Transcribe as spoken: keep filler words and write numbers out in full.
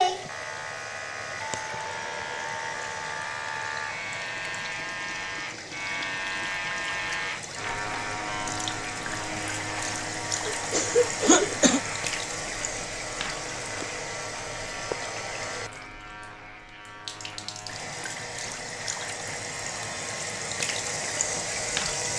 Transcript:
(no speech)